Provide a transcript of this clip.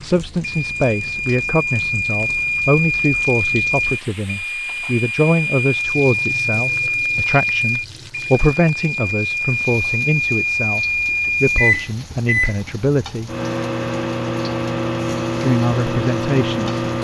Substance in space we are cognizant of only through forces operative in it, either drawing others towards itself, attraction, or preventing others from forcing into itself, repulsion and impenetrability. During our representations,